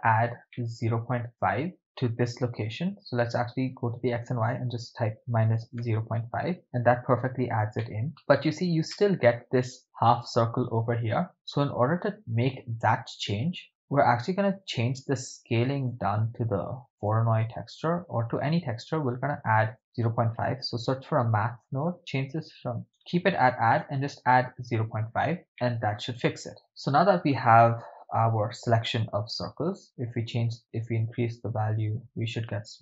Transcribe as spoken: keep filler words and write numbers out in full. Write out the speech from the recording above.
add zero point five to this location. So let's actually go to the X and Y and just type minus zero point five, and that perfectly adds it in. But you see, you still get this half circle over here. So in order to make that change, we're actually going to change the scaling done to the Voronoi texture, or to any texture. We're going to add zero point five. So search for a math node, change this from, keep it at add, and just add zero point five, and that should fix it. So now that we have our selection of circles, if we change, if we increase the value, we should get